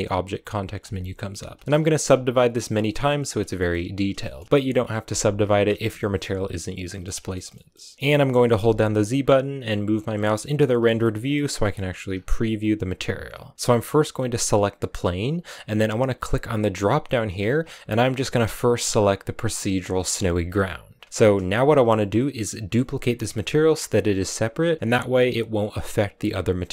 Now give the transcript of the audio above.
the object context menu comes up. And I'm going to subdivide this many times so it's very detailed, but you don't have to subdivide it if your material isn't using displacements. And I'm going to hold down the Z button and move my mouse into the rendered view so I can actually preview the material. So I'm first going to select the plane, and then I want to click on the drop down here, and I'm just going to first select the procedural snowy ground. So now what I want to do is duplicate this material so that it is separate, and that way it won't affect the other material.